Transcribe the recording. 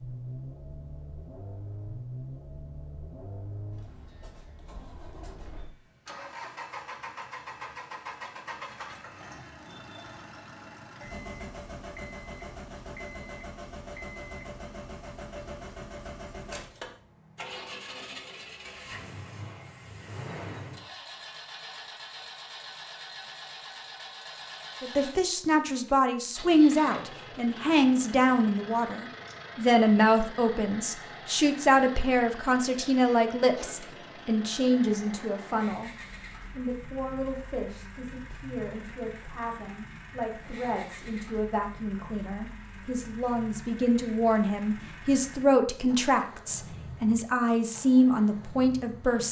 The fish snatcher's body swings out and hangs down in the water. Then a mouth opens, shoots out a pair of concertina-like lips, and changes into a funnel. And the four little fish disappear into a chasm like threads into a vacuum cleaner. His lungs begin to warn him, his throat contracts, and his eyes seem on the point of bursting.